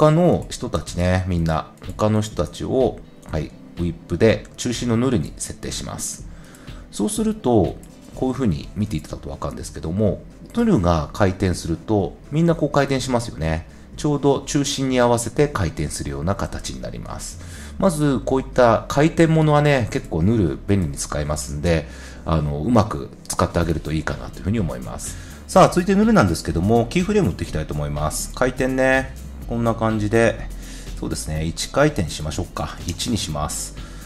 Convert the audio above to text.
他の人たちね、みんな、他の人たちを、はい、ウィップで中心のヌルに設定します。そうすると、こういう風に見ていただくとわかるんですけども、ヌルが回転すると、みんなこう回転しますよね。ちょうど中心に合わせて回転するような形になります。まず、こういった回転ものはね、結構ヌル便利に使えますんで、うまく使ってあげるといいかなというふうに思います。さあ、続いてヌルなんですけども、キーフレーム打っていきたいと思います。回転ね、こんな感じで、そうですね、1回転しましょうか。1にします。